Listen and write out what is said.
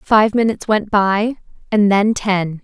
5 minutes went by, and then 10.